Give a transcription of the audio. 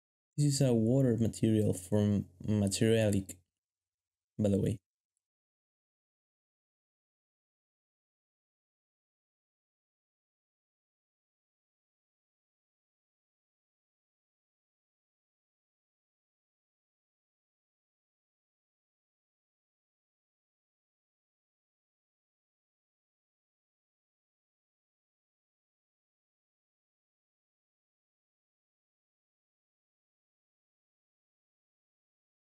This is a water material from Materialic, by the way.